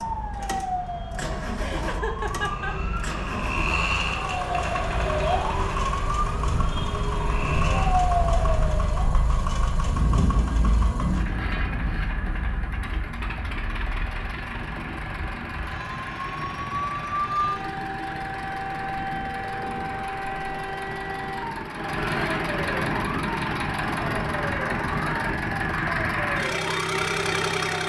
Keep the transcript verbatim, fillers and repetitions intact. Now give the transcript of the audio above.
(no speech)